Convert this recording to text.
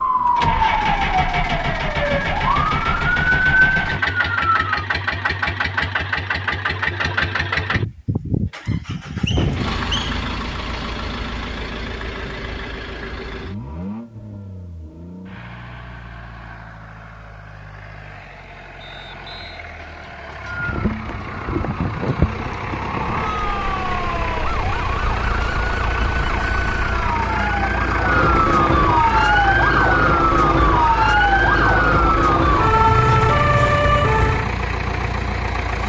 (no speech)